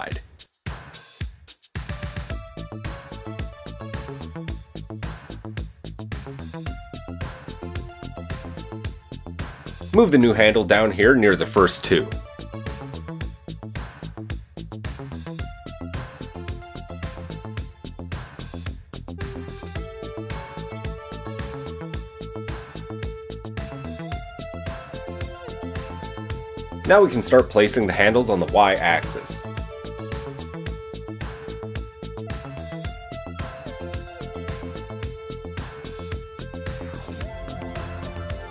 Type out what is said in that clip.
Move the new handle down here near the first two. Now we can start placing the handles on the Y-axis.